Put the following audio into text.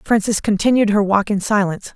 Frances continued her walk in silence,